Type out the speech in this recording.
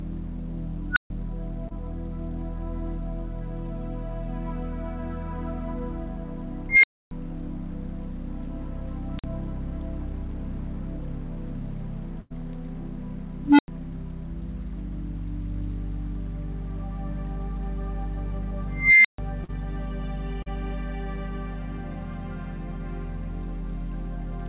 (no speech)